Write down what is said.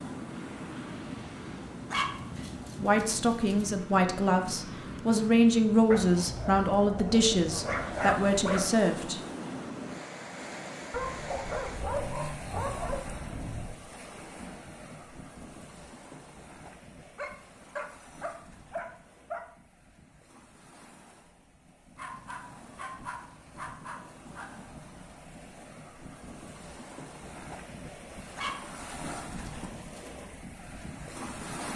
White stockings and white gloves was arranging roses round all of the dishes that were to be served.